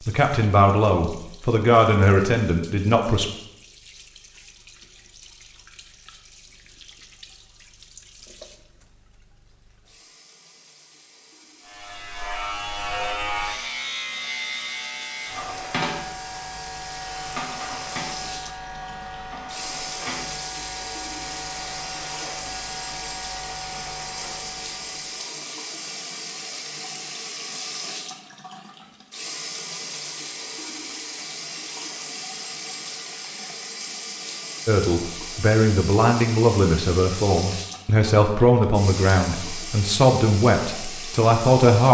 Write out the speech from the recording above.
The captain bowed low, for the guard and her attendant did not turtle, bearing the blinding loveliness of her form, herself prone upon the ground, and sobbed and wept till I thought her heart